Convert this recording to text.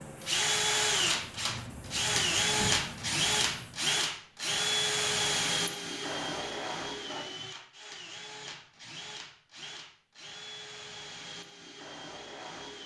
(no speech)